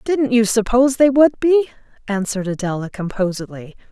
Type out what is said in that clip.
"Didn't you suppose they would be?" answered Adela composedly.